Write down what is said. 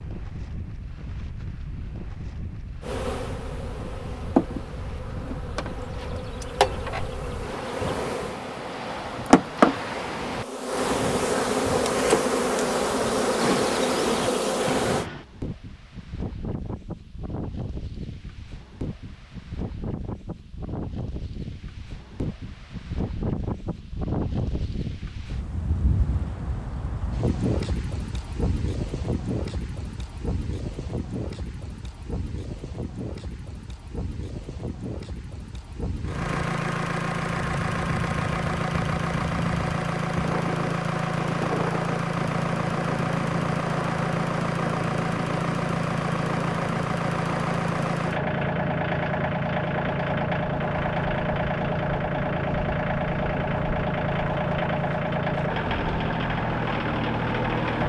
(no speech)